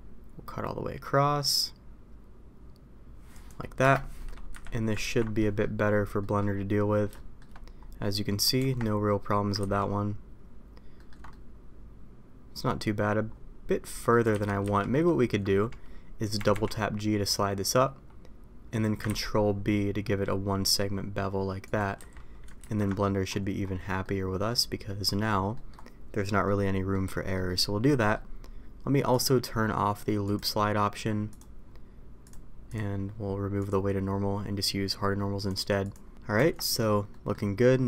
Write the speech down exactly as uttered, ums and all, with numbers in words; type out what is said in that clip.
We'll cut all the way across like that, and this should be a bit better for Blender to deal with. As you can see, no real problems with that one. It's not too bad, a bit further than I want. Maybe what we could do is double tap G to slide this up, and then control B to give it a one segment bevel like that, and then Blender should be even happier with us because now there's not really any room for error. So we'll do that. Let me also turn off the loop slide option, and we'll remove the way to normal and just use hard normals instead. Alright, so looking good.